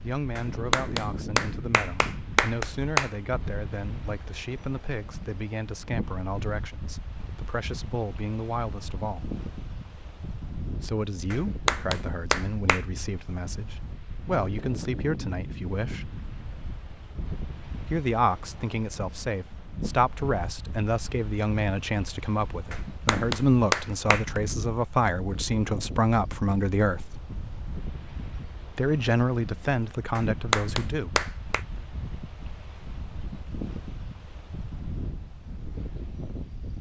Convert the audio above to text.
The young man drove out the oxen into the meadow, and no sooner had they got there than, like the sheep and the pigs, they began to scamper in all directions, the precious bull being the wildest of all. "So it is you?" cried the herdsman, when he had received the message. "Well, you can sleep here tonight if you wish." Here the ox, thinking itself safe, stopped to rest, and thus gave the young man a chance to come up with it, when the herdsman looked and saw the traces of a fire which seemed to have sprung up from under the earth. Very generally defend the conduct of those who do.